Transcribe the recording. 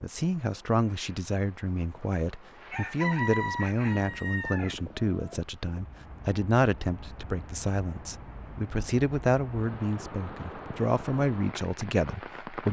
But seeing how strongly she desired to remain quiet, and feeling that it was my own natural inclination too, at such a time, I did not attempt to break the silence. We proceeded without a word being spoken, to draw from my reach altogether what